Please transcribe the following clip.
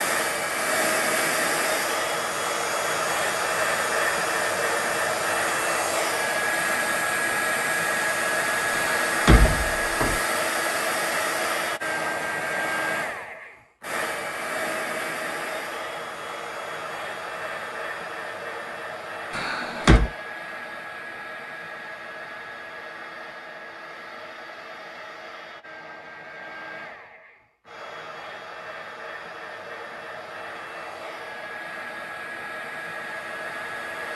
(no speech)